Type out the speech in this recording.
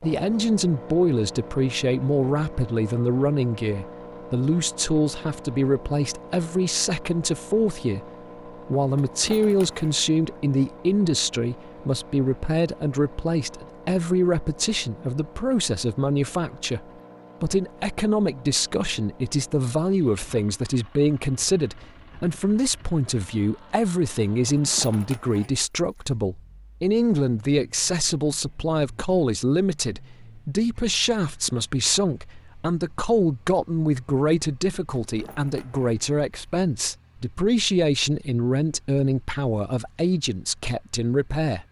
The engines and boilers depreciate more rapidly than the running gear. The loose tools have to be replaced every 2nd to 4th year, while the materials consumed in the industry must be repaired and replaced at every repetition of the process of manufacture. But in economic discussion, it is the value of things that is being considered, and from this point of view, everything is in some degree destructible. In England, the accessible supply of coal is limited. Deeper shafts must be sunk, and the coal gotten with greater difficulty and at greater expense. Depreciation in rent-earning power of agents kept in repair.